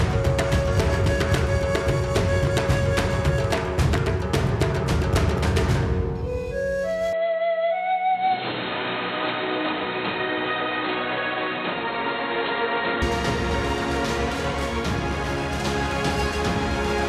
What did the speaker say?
(no speech)